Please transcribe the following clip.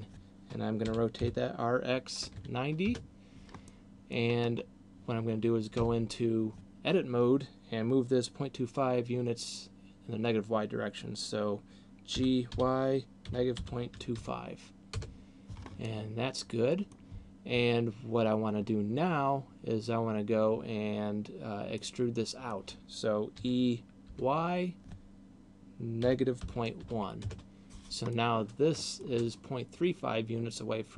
and I'm going to rotate that RX 90, and what I'm going to do is go into edit mode and move this 0.25 units in the negative y direction, so GY negative 0.25, and that's good. And what I want to do now is I want to go and extrude this out, so EY negative 0.1. So now this is 0.35 units away from